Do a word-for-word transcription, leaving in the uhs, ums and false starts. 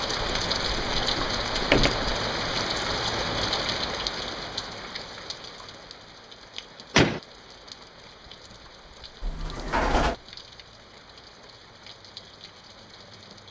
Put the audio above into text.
(no speech)